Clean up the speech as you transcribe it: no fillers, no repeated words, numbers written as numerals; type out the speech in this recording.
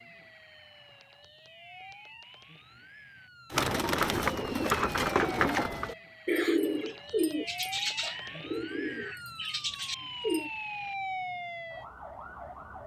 (no speech)